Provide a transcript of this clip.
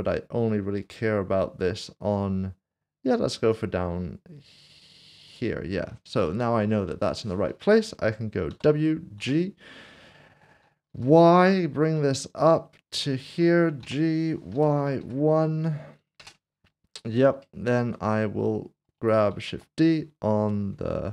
but I only really care about this on, yeah, let's go for down here, yeah. So now I know that that's in the right place. I can go W, G, Y, bring this up to here, G, Y, 1. Yep, then I will grab Shift D on the